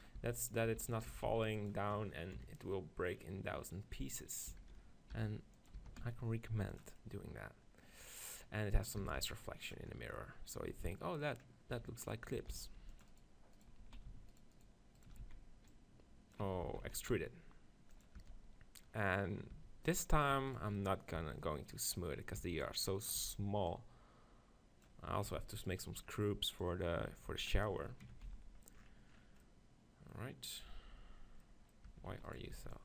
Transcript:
That's that it's not falling down and it will break in 1,000 pieces. And I can recommend doing that. And it has some nice reflection in the mirror, so you think, oh, that looks like clips. Oh, extruded. And this time I'm not going to smooth it because they are so small. I also have to make some screws for the shower. All right. Why are you so?